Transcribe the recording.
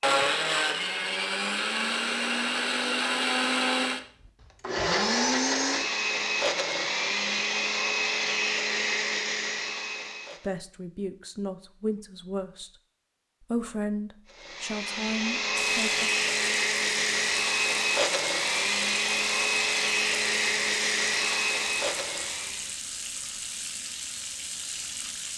Best rebukes not winter's worst. O friend, shall time take us?